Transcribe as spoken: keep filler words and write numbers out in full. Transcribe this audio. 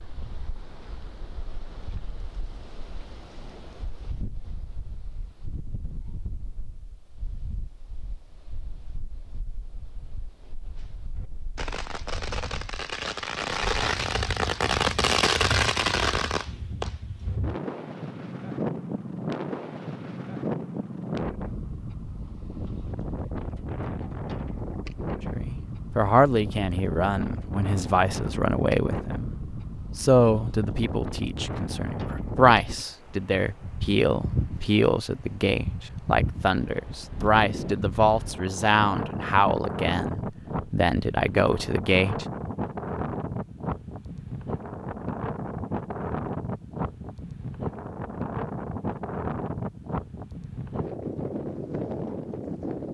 For hardly can he run when his vices run away with him. So did the people teach concerning her. Thrice did their peal peals at the gate like thunders. Thrice did the vaults resound and howl again. Then did I go to the gate.